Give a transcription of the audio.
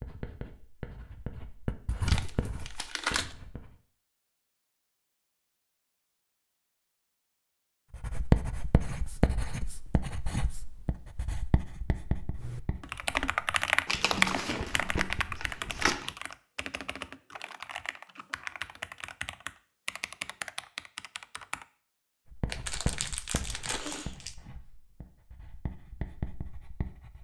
(no speech)